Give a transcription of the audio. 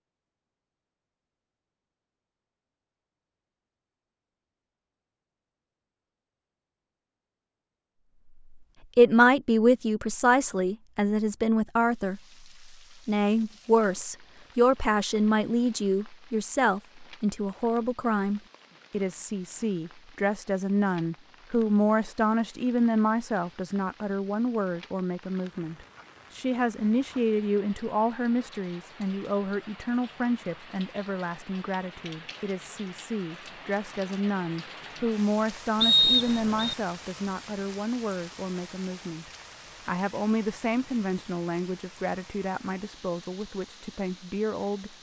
It might be with you precisely as it has been with Arthur. Nay, worse, your passion might lead you, yourself, into a horrible crime. It is C.C., dressed as a nun, who, more astonished even than myself, does not utter one word or make a movement. She has initiated you into all her mysteries, and you owe her eternal friendship and everlasting gratitude. It is C.C., dressed as a nun, who, more astonished even than myself, does not utter one word or make a movement. I have only the same conventional language of gratitude at my disposal with which to thank dear old